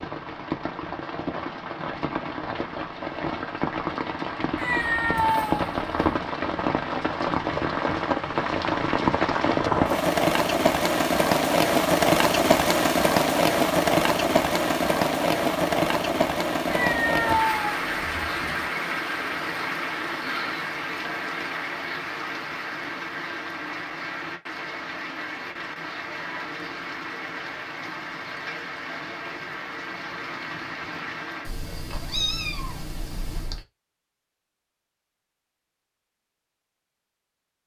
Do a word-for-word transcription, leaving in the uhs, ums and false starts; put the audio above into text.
(no speech)